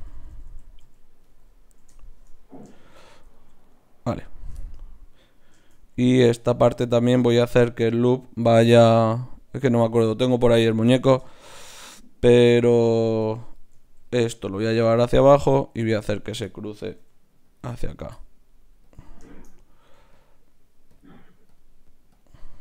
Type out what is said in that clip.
Vale. Y esta parte también voy a hacer que el loop vaya... Es que no me acuerdo, tengo por ahí el muñeco. Pero... Esto lo voy a llevar hacia abajo y voy a hacer que se cruce hacia acá.